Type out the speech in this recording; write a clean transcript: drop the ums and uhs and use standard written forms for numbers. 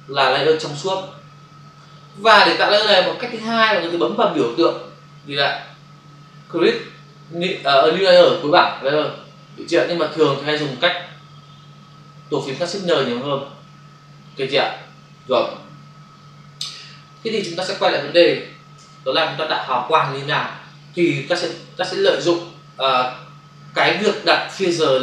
là layer trong suốt. Và để tạo layer này, một cách thứ hai là người ta bấm vào biểu tượng gì ạ? Create new layer cuối bảng layer, được chưa? Nhưng mà thường thì hay dùng cách tổ phím các Shift N nhiều hơn, được chưa? Rồi. Thế thì chúng ta sẽ quay lại vấn đề, đó là chúng ta đặt hào quang như thế nào. Thì ta sẽ lợi dụng cái việc đặt phasor